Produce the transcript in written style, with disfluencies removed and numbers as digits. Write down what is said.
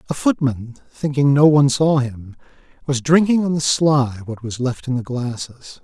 A footman, thinking no one saw him, was drinking on the sly what was left in the glasses.